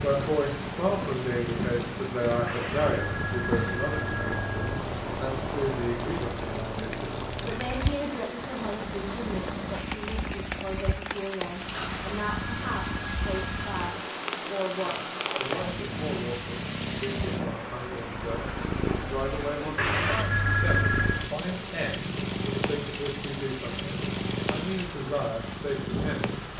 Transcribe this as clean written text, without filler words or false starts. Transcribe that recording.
Therefore, it's far from being the case that they are at variance with those in other distinctions, as clearly we recognise it. But then he has written to him to commit that he will speak for them herein, and not perhaps place by or work. The life of Paul also, speaking of hunger and thirst, drive away hunger. 7. On its end, for the sake of which we do something, I mean a desire to save the end,